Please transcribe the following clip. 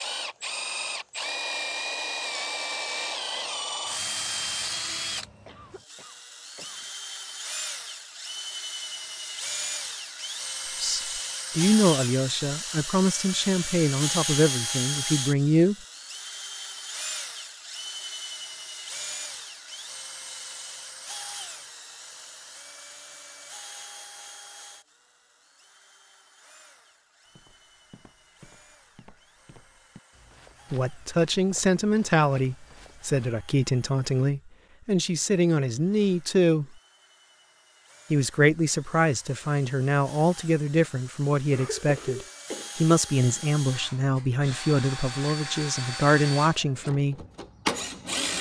Do you know, Alyosha, I promised him champagne on top of everything if he'd bring you? What touching sentimentality, said Rakitin tauntingly, and she's sitting on his knee, too. He was greatly surprised to find her now altogether different from what he had expected. He must be in his ambush now behind Fyodor Pavlovich's in the garden watching for me.